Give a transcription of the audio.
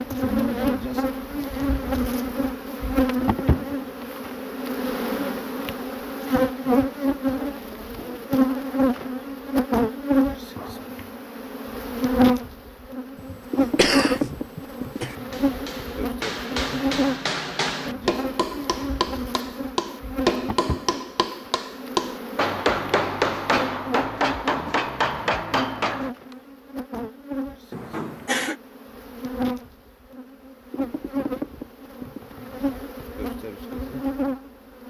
(no speech)